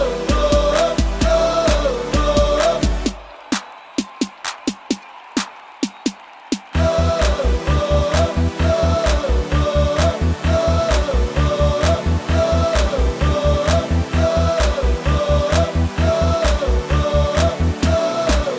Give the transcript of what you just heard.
(no speech)